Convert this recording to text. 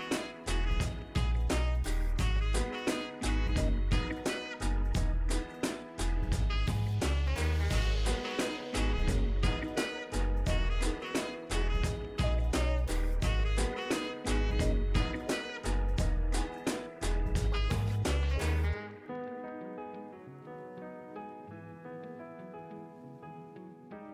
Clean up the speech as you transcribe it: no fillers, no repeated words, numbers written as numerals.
(no speech)